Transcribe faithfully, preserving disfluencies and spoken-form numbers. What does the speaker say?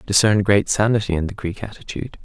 discern great sanity in the Greek attitude.